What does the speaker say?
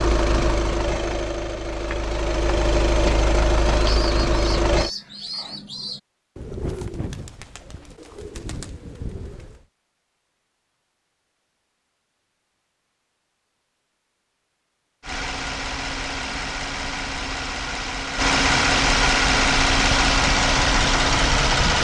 (no speech)